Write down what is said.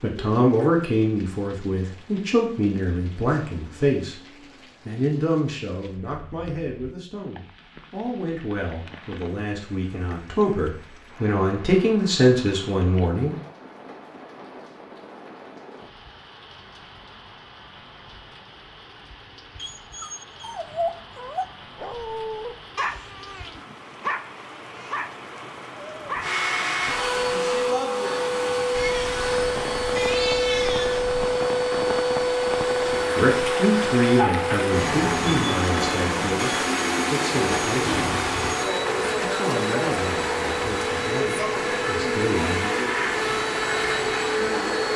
But Tom overcame me forthwith and choked me nearly black in the face, and in dumb show knocked my head with a stone. All went well for the last week in October, when on taking the census one morning, and 3 and covering 15 miles southward, it's in the ice.